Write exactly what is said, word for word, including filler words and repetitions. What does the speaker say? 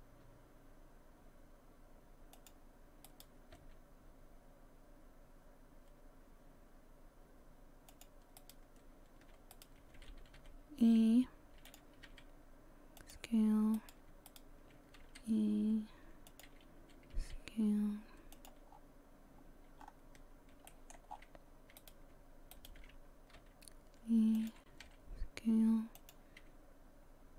E scale E scale E scale